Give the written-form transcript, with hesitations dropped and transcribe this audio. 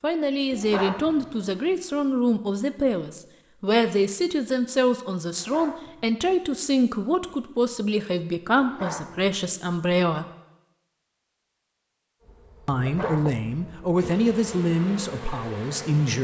Finally, they returned to the great throne room of the palace, where they seated themselves on the throne and tried to think what could possibly have become of the precious umbrella. Blind or lame, or with any of his limbs or powers injured.